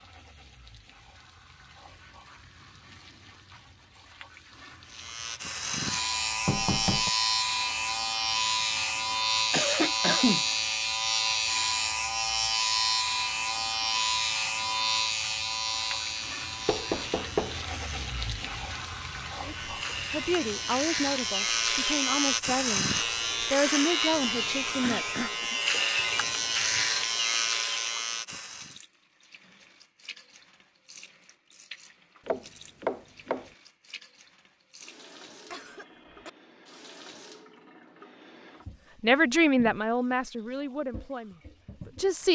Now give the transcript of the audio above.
Her beauty, always notable, became almost startling. There was a new glow in her cheeks and lips. Never dreaming that my old master really would employ me. But just see